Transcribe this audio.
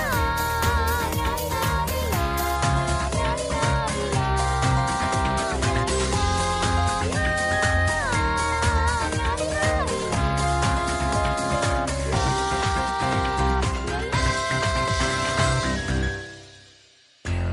(no speech)